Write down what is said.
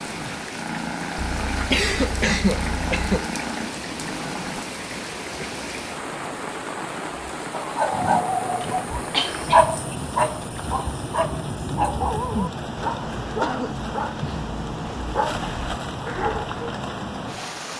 (no speech)